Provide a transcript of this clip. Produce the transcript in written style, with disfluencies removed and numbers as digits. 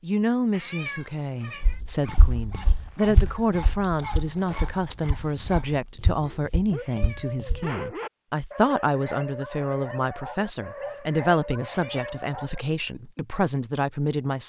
"You know, Monsieur Fouquet," said the queen, "that at the court of France it is not the custom for a subject to offer anything to his king." I thought I was under the ferule of my professor, and developing a subject of amplification, the present that I permitted myself